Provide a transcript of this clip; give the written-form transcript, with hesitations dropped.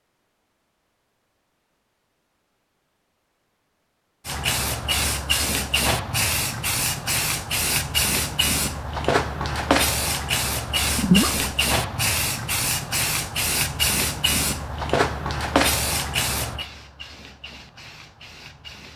(no speech)